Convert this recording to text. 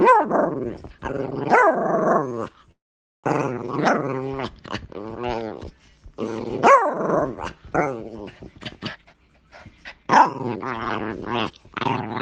(no speech)